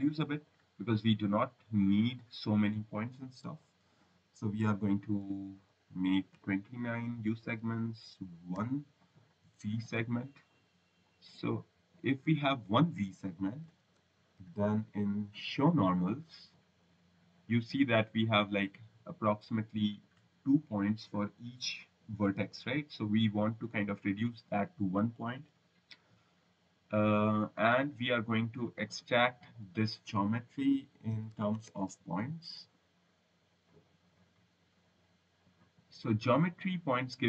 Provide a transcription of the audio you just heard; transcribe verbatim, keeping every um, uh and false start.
reduce a bit because we do not need so many points and stuff. So we are going to make twenty-nine U segments, one V segment. So if we have one V segment, then in show normals, you see that we have like approximately two points for each vertex, right? So we want to kind of reduce that to one point. Uh, and we are going to extract this geometry in terms of points. So geometry points give